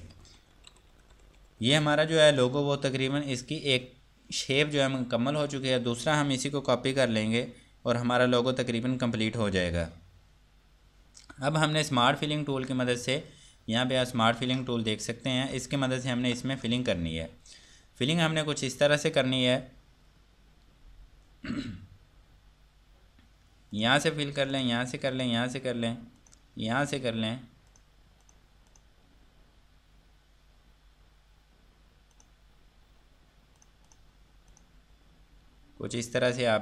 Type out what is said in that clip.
ये हमारा जो है लोगो वो तकरीबन इसकी एक शेप जो है मुकम्मल हो चुकी है। दूसरा हम इसी को कॉपी कर लेंगे और हमारा लोगो तकरीबन कंप्लीट हो जाएगा। अब हमने स्मार्ट फिलिंग टूल की मदद से, यहाँ पे आप स्मार्ट फिलिंग टूल देख सकते हैं, इसकी मदद से हमने इसमें फिलिंग करनी है। फिलिंग हमने कुछ इस तरह से करनी है, यहाँ से फिल कर लें, यहाँ से कर लें, यहाँ से कर लें, यहाँ से कर लें, कुछ इस तरह से आप